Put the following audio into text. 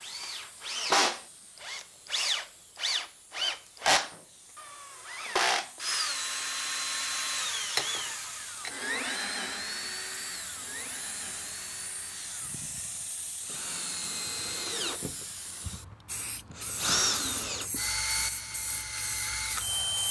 (no speech)